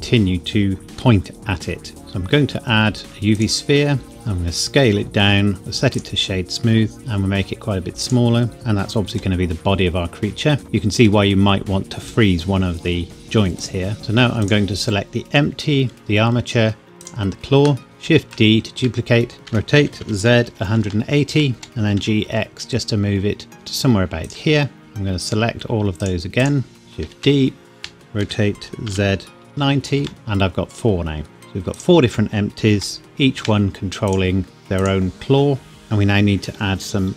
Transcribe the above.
continue to point at it. So I'm going to add a UV sphere. I'm going to scale it down, we'll set it to shade smooth, and we'll make it quite a bit smaller, and that's obviously going to be the body of our creature. You can see why you might want to freeze one of the joints here. So now I'm going to select the empty, the armature and the claw, Shift D to duplicate, rotate, Z 180, and then GX just to move it to somewhere about here. I'm going to select all of those again, Shift D, rotate, Z 90, and I've got 4 now. So we've got 4 different empties, each one controlling their own claw, and we now need to add some